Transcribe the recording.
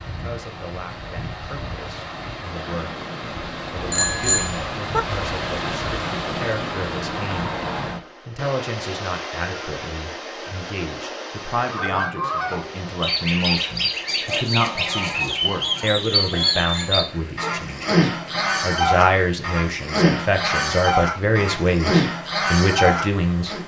because of the lack of any purpose in the work. So they weren't doing it because of the restricted character of this game. Intelligence is not adequately engaged. Deprived of the objects of both intellect and emotion, he could not proceed to his work. They are literally bound up with these changes. Our desires, emotions, and affections are but various ways in which our doings